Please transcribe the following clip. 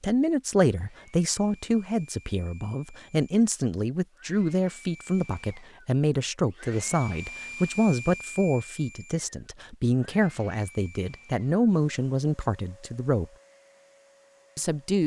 10 minutes later, they saw 2 heads appear above, and instantly withdrew their feet from the bucket and made a stroke to the side, which was but 4 feet distant, being careful as they did that no motion was imparted to the rope. Subdued